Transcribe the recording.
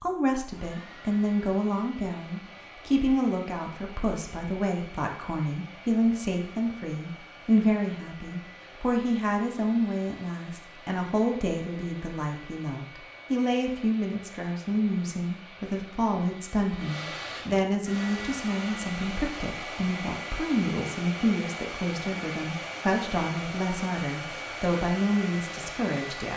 I'll rest a bit and then go along down, keeping a lookout for Puss by the way, thought Corny, feeling safe and free and very happy, for he had his own way at last and a whole day to lead the life he loved. He lay a few minutes drowsily musing, for the fall had stunned him. Then, as he moved his hand, something pricked it, and he felt pine needles in the fingers that closed over them, crouched on with less ardor, though by no means discouraged yet.